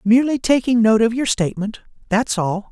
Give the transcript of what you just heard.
Merely taking note of your statement, that's all.